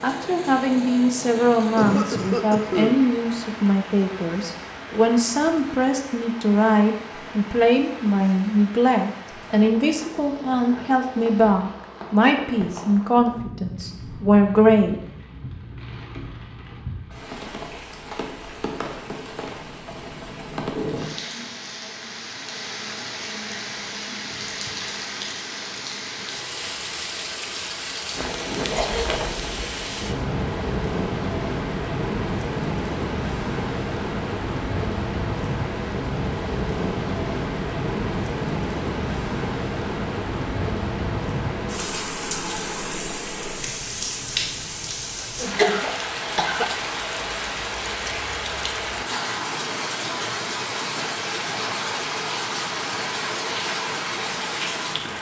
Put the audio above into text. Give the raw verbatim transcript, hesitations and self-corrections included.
After having been several months without any news of my papers, when some pressed me to write, and blamed my neglect, an invisible hand held me back. My peace and confidence were great.